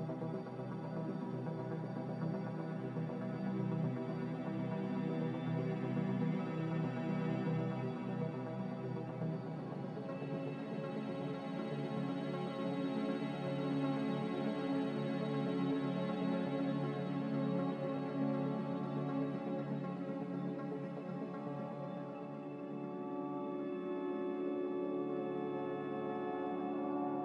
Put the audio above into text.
(no speech)